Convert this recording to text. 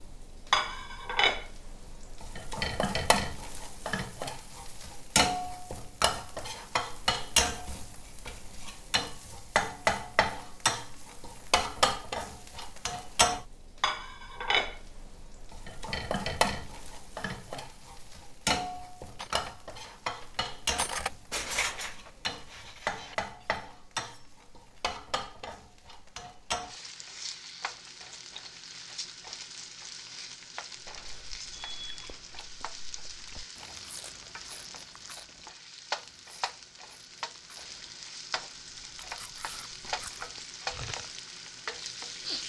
(no speech)